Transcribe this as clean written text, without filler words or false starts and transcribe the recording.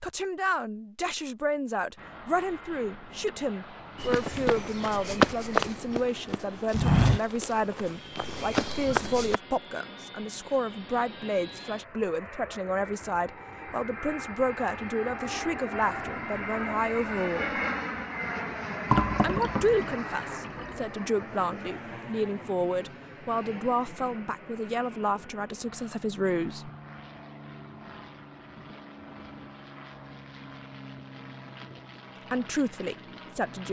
"Cut him down! Dash his brains out! Run him through! Shoot him!" were a few of the mild and pleasant insinuations that went up from every side of him, like a fierce volley of popguns, and a score of bright blades flashed blue and threatening on every side, while the prince broke out into another shriek of laughter that rang high over all. "And what do you confess?" said the Duke blandly, leaning forward, while the dwarf fell back with a yell of laughter at the success of his ruse. "And truthfully," said the Duke.